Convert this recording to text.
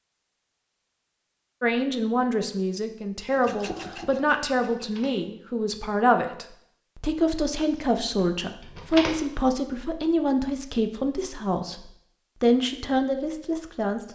Strange and wondrous music, and terrible, but not terrible to me, who was part of it. Take off those handcuffs, soldier, for it is impossible for anyone to escape from this house." Then she turned a listless glance to